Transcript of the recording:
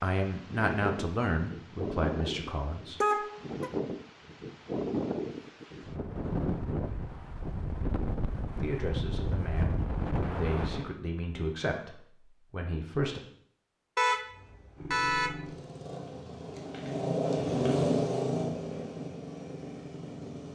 "I am not now to learn," replied Mr. Collins. The addresses of the man they secretly mean to accept when he first...